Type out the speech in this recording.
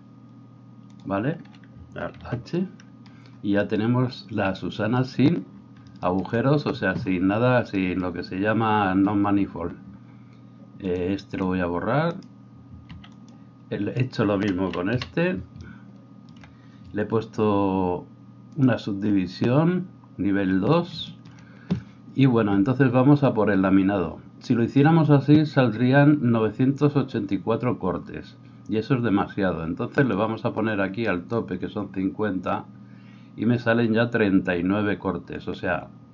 ¿vale? Al H, y ya tenemos la Susana sin agujeros, o sea, sin nada, sin lo que se llama non-manifold. Este lo voy a borrar. He hecho lo mismo con este. Le he puesto una subdivisión, nivel 2. Y bueno, entonces vamos a por el laminado. Si lo hiciéramos así, saldrían 984 cortes. Y eso es demasiado. Entonces le vamos a poner aquí al tope, que son 50. Y me salen ya 39 cortes. O sea,